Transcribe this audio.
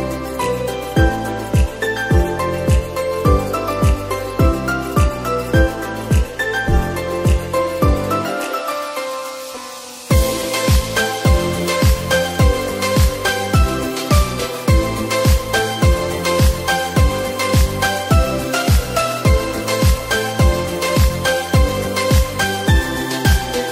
(no speech)